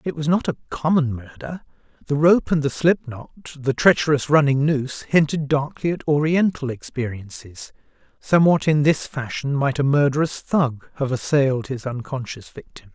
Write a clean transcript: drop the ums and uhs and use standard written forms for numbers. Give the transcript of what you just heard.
It was not a common murder. The rope and the slipknot, the treacherous running noose, hinted darkly at Oriental experiences. Somewhat in this fashion might a murderous thug have assailed his unconscious victim.